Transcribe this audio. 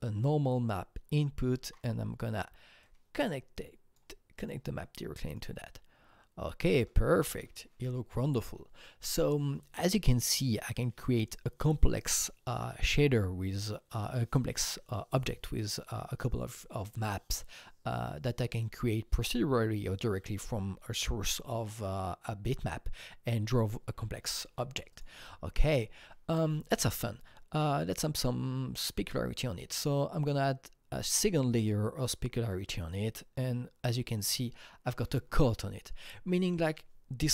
a normal map input, and I'm gonna connect the map directly into that. Okay, perfect. You look wonderful. So as you can see, I can create a complex shader with a complex object with a couple of maps that I can create procedurally or directly from a source of a bitmap and draw a complex object. Okay, let's have fun. Let's have some specularity on it. So I'm gonna add a second layer of specularity on it, and as you can see, I've got a coat on it, meaning like this